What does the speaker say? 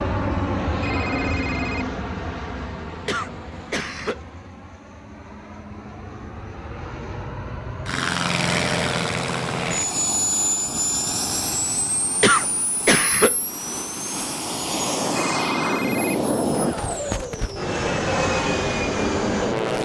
(no speech)